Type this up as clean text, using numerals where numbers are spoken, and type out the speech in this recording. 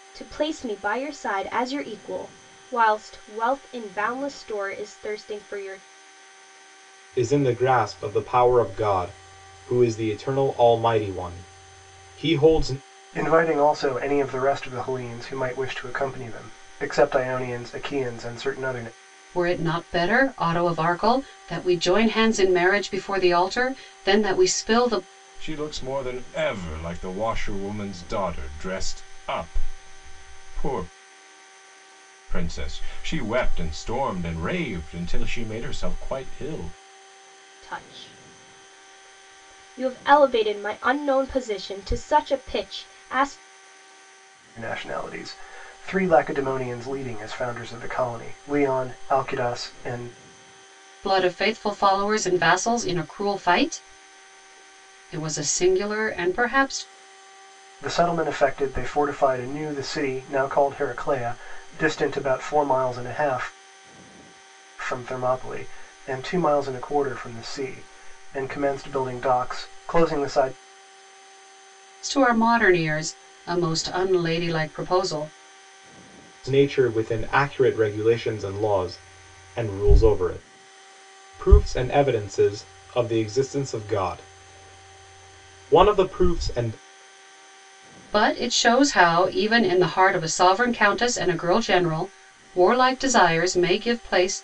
to place me by your side as your equal, whilst wealth in boundless store is thirsting for your is in the grasp of the power of God, who is the eternal Almighty One. He holds inviting also any of the rest of the Hellenes who might wish to accompany them, except Ionians, Achaeans, and certain other nations. Were it not better, Otto of Arkle, that we join hands in marriage before the altar, than that we spill the... She looks more than ever like the washerwoman's daughter dressed up. Poor princess. She wept and stormed and raved until she made herself quite ill. Touch. You have elevated my unknown position to such a pitch as... nationalities. 3 Lacedaemonians leading as founders of the colony, Leon, Alcidas, and... blood of faithful followers and vassals in a cruel fight? It was a singular and perhaps... The settlement effected, they fortified anew the city, now called Heraclea, distant about 4.5 miles from Thermopylae, and 2.25 miles from the sea, and commenced building docks, closing the side... To our modern ears, a most unladylike proposal. Nature within accurate regulations and laws, and rules over it. Proofs and evidences of the existence of God. One of the proofs and... But it shows how, even in the heart of a sovereign countess and a girl general, warlike desires may give place